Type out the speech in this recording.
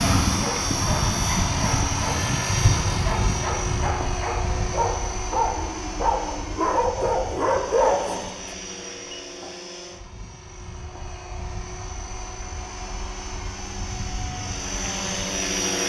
(no speech)